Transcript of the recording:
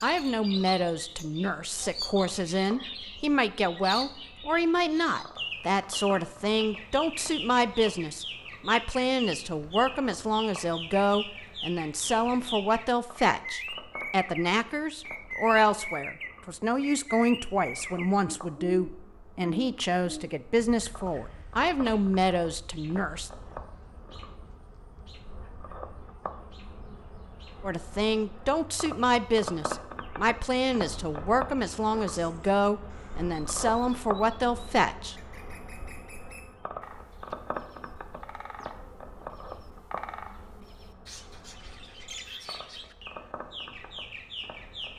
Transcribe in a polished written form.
I have no meadows to nurse sick horses in. He might get well, or he might not. That sort of thing don't suit my business. My plan is to work them as long as they'll go, and then sell them for what they'll fetch, at the knackers or elsewhere. 'Twas no use going twice when once would do, and he chose to get business forward. I have no meadows to nurse. Sort of thing don't suit my business. My plan is to work them as long as they'll go, and then sell them for what they'll fetch.